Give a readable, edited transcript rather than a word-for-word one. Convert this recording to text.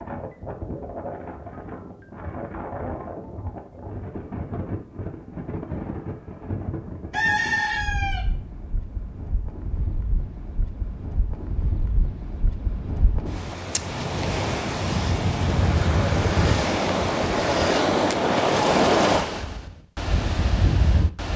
(no speech)